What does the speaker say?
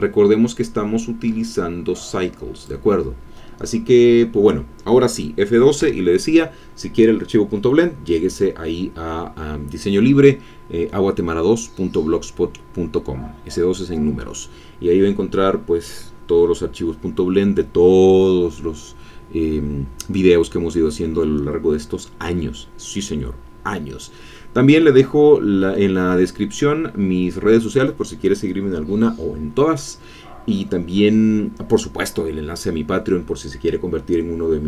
Recordemos que estamos utilizando cycles, ¿de acuerdo? Así que, pues bueno, ahora sí, F12, y le decía, si quiere el archivo .blend, lléguese ahí a diseño libre, aguatemara2.blogspot.com. S2 es en números. Y ahí va a encontrar, pues, todos los archivos .blend de todos los videos que hemos ido haciendo a lo largo de estos años. Sí, señor, años. También le dejo en la descripción mis redes sociales, por si quiere seguirme en alguna o en todas. Y también, por supuesto, el enlace a mi Patreon, por si se quiere convertir en uno de